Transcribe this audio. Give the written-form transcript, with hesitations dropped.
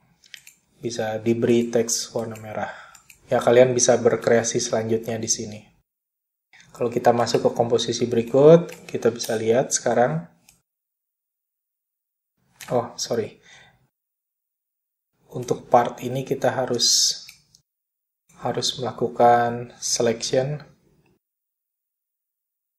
bisa diberi teks warna merah. Ya, kalian bisa berkreasi selanjutnya di sini. Kalau kita masuk ke komposisi berikut, kita bisa lihat sekarang. Oh, sorry. Untuk part ini kita harus melakukan selection.